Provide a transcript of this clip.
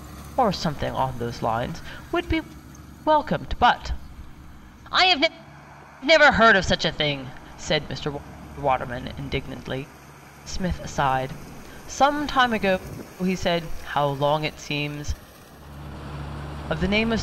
or something on those lines, would be welcomed, but "I have never heard of such a thing," said Mr. Waterman indignantly. Psmith sighed. "Some time ago," he said, "how long it seems! Of the name of